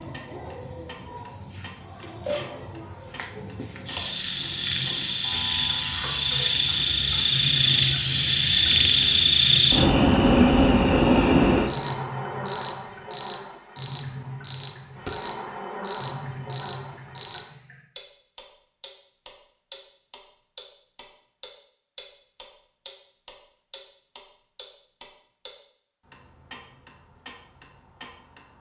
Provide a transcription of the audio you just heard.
(no speech)